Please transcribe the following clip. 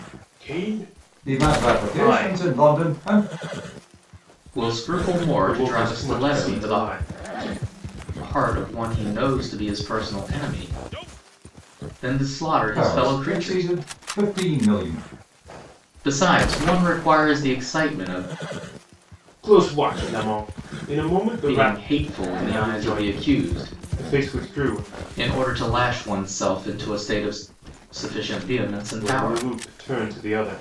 The amount of applications in London and... Will scruple more to drive a stiletto into the heart of one he knows to be his personal enemy than to slaughter his fellow creatures. 15 million. Besides, one requires the excitement of close watching them all. In a moment, being hateful in the eyes of the accused. The face withdrew. In order to lash oneself into a state of sufficient vehemence and power. Turn to the other.